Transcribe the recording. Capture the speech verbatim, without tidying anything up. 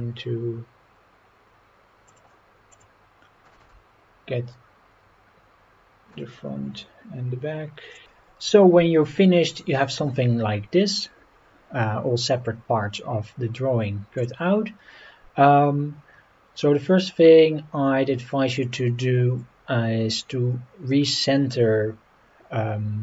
to get the front and the back. So when you're finished, you have something like this, uh, all separate parts of the drawing cut out. Um, so the first thing I'd advise you to do uh, is to recenter um,